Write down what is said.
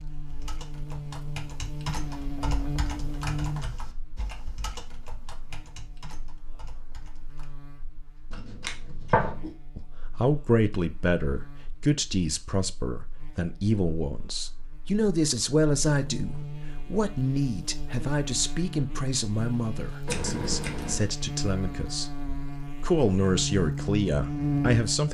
How greatly better good deeds prosper than evil ones. You know this as well as I do. What need have I to speak in praise of my mother? Said to Telemachus. Cool, nurse Euryclea. I have something